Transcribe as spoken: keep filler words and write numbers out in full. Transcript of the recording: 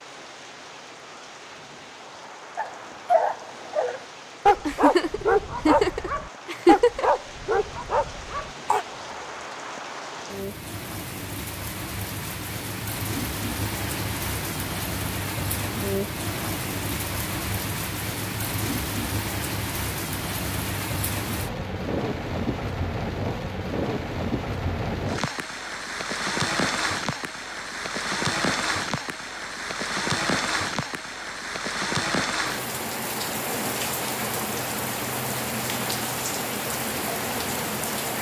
(no speech)